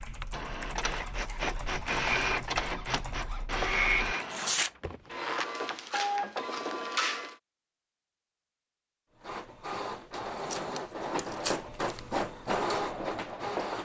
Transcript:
(no speech)